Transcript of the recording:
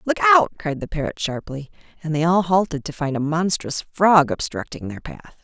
"Look out!" cried the parrot sharply, and they all halted to find a monstrous frog obstructing their path.